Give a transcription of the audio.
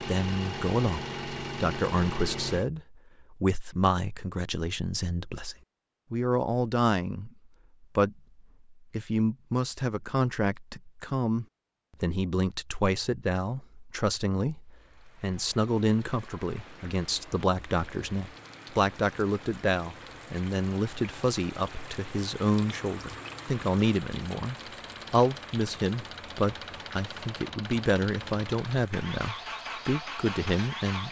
"Then go along," Dr. Arnquist said, "with my congratulations and blessing." "We are all dying, but if you must have a contract to come..." Then he blinked twice at Dal, trustingly, and snuggled in comfortably against the Black Doctor's neck. Black Doctor looked at Dal, and then lifted Fuzzy up to his own shoulder. "I think I'll need him anymore. I'll miss him, but I think it would be better if I don't have him now. Be good to him, and